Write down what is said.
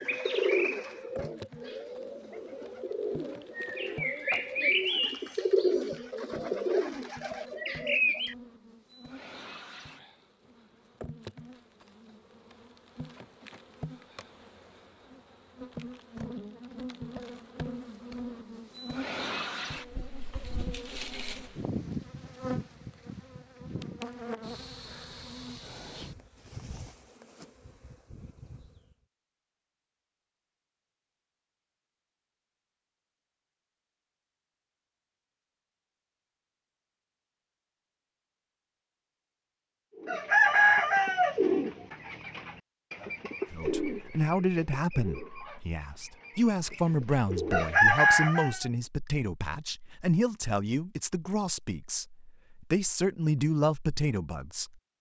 And how did it happen? He asked. You ask Farmer Brown's boy who helps him most in his potato patch, and he'll tell you it's the grosbeaks. They certainly do love potato bugs.